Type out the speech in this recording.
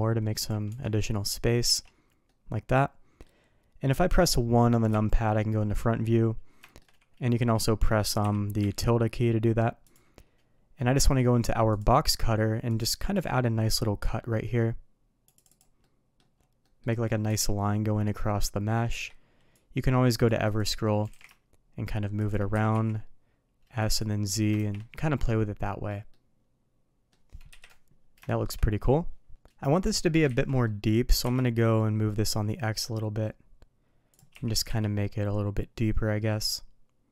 more to make some additional space, like that. And if I press 1 on the numpad, I can go into front view, and you can also press the tilde key to do that. And I just want to go into our box cutter and just kind of add a nice little cut right here. Make like a nice line going across the mesh. You can always go to Everscroll and kind of move it around, S and then Z, and kind of play with it that way. That looks pretty cool. I want this to be a bit more deep, so I'm going to go and move this on the X a little bit and just kind of make it a little bit deeper, I guess.